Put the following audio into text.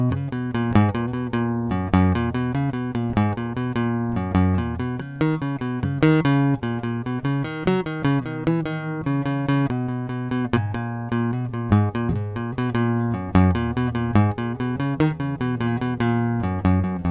(no speech)